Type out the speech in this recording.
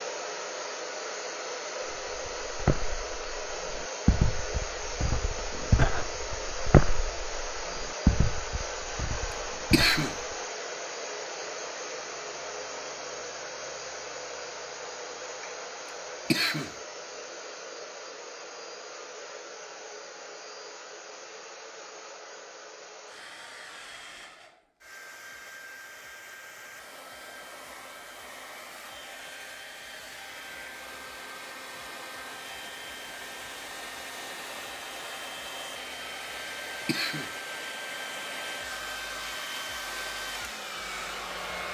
(no speech)